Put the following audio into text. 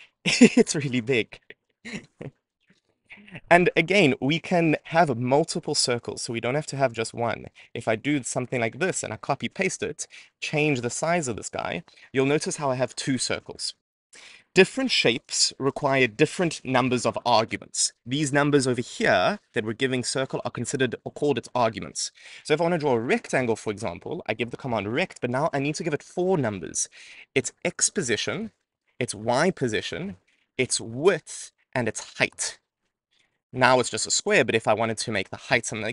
It's really big. And again, we can have multiple circles, so we don't have to have just one. If I do something like this and I copy paste it, change the size of this guy, you'll notice how I have two circles. Different shapes require different numbers of arguments. These numbers over here that we're giving circle are considered or called its arguments. So if I want to draw a rectangle, for example, I give the command rect, but now I need to give it 4 numbers. Its x position, its y position, its width, and its height. Now it's just a square, but if I wanted to make the height something like